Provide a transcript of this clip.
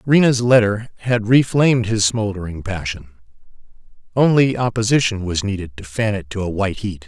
Rina's letter had reflamed his smoldering passion. Only opposition was needed to fan it to a white heat.